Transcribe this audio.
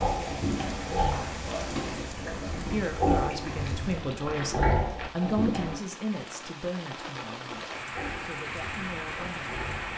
Fear of the gods began to twinkle joyously. I'm going to Mrs. Innett's to dinner tomorrow night, so that you know